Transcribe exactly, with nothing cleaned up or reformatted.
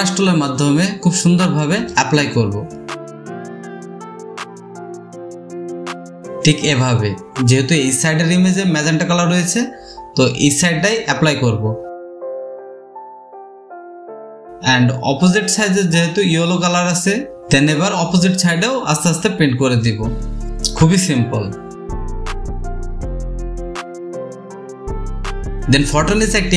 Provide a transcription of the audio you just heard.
Brush টুলের মাধ্যমে খুব সুন্দরভাবে অ্যাপ্লাই করব। ঠিক এভাবে, যেহেতু এই সাইডের ইমেজে ম্যাজেন্টা কালার রয়েছে তো এই সাইডটাই অ্যাপ্লাই করব। অ্যান্ড অপোজিট সাইডে যেহেতু ইয়েলো কালার আছে দেন এবার অপোজিট সাইডেও আস্তে আস্তে পেন্ট করে দিব। খুবই সিম্পল। দেন ফটোর নিচে একটি